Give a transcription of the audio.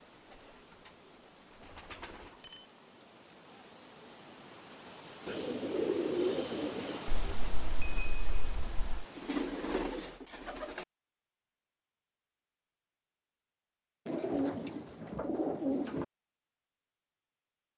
(no speech)